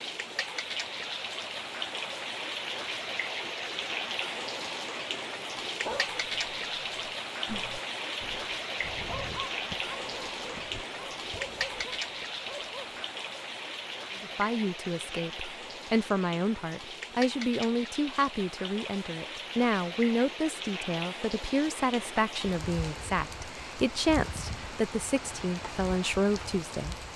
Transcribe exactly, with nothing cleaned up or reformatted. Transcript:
defy you to escape, and for my own part, I should be only too happy to re-enter it. Now, we note this detail for the pure satisfaction of being exact. It chanced that the sixteenth fell on Shrove Tuesday,